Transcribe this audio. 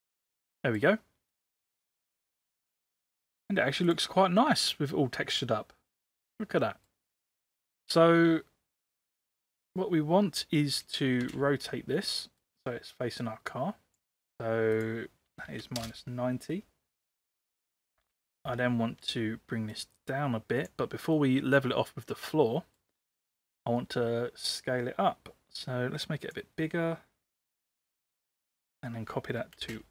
There we go. And it actually looks quite nice with it all textured up. Look at that. So what we want is to rotate this so it's facing our car. So that is -90. I then want to bring this down a bit, but before we level it off with the floor, I want to scale it up. So let's make it a bit bigger and then copy that to